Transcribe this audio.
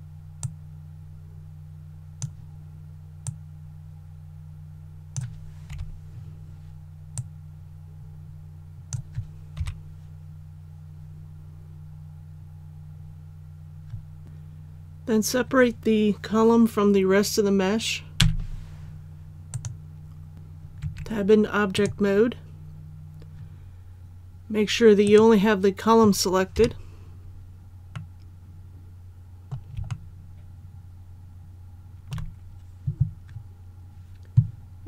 Then separate the column from the rest of the mesh. Tab into Object Mode. Make sure that you only have the column selected.